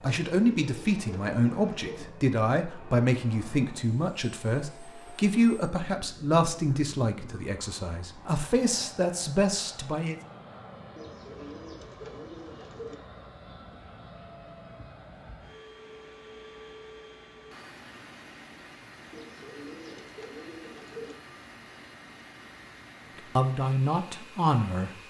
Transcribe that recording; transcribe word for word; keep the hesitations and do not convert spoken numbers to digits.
I should only be defeating my own object, did I, by making you think too much at first, give you a perhaps lasting dislike to the exercise. A face that's best by it. Loved I not honor